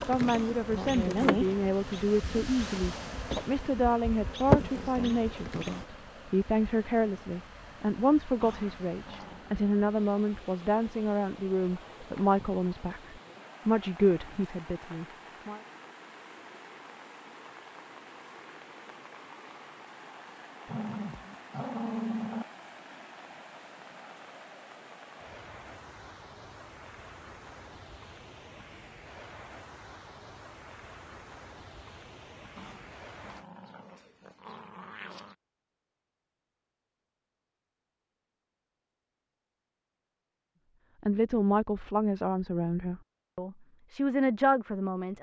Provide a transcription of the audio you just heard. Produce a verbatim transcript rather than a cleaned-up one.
Some men would have resented her being able to do it so easily, but Mister Darling had far too fine a nature for that. He thanked her carelessly, at once forgot his rage, and in another moment was dancing around the room with Michael on his back. "Much good," he said bitterly. And little Michael flung his arms around her. She was in a jug for the moment,